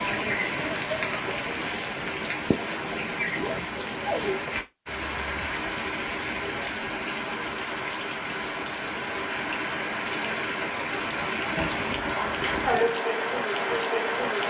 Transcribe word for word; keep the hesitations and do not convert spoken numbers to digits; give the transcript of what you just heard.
(no speech)